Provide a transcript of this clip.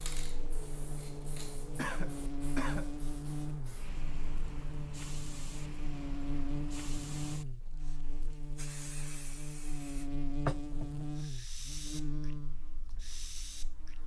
(no speech)